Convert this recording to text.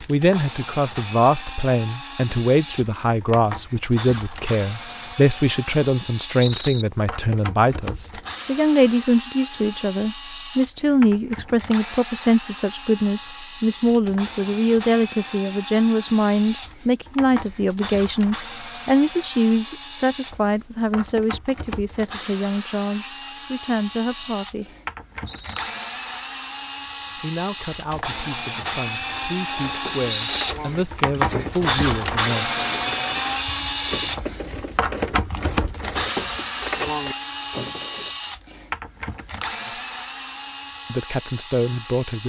We then had to cross the vast plain and to wade through the high grass, which we did with care, lest we should tread on some strange thing that might turn and bite us. The young ladies were introduced to each other, Miss Tilney expressing a proper sense of such goodness, Miss Morland with a real delicacy of a generous mind, making light of the obligation, and Mrs. Hughes, satisfied with having so respectably settled her young charge, returned to her party. We now cut out a piece of the trunk 3 feet square, and this gave us a full view of the nest. But Captain Stone had brought a